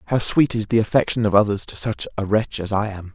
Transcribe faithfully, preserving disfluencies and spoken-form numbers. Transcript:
How sweet is the affection of others to such a wretch as I am!